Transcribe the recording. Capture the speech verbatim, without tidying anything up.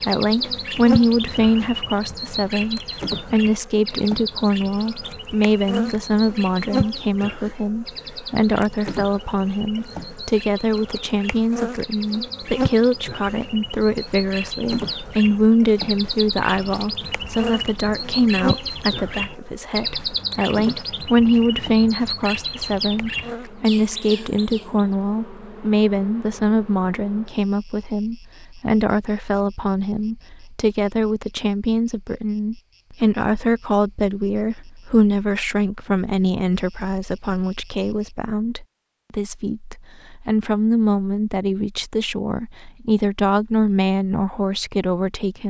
At length, when he would fain have crossed the Severn, and escaped into Cornwall, Mabon, the son of Modron, came up with him, and Arthur fell upon him, together with the champions of Britain. But Kilhuch caught it and threw it vigorously, and wounded him through the eyeball, so that the dart came out at the back of his head. At length, when he would fain have crossed the Severn, and escaped into Cornwall, Mabon, the son of Modron, came up with him, and Arthur fell upon him, together with the champions of Britain. And Arthur called Bedwyr, who never shrank from any enterprise upon which Kay was bound, with his feet, and from the moment that he reached the shore, neither dog nor man nor horse could overtake him.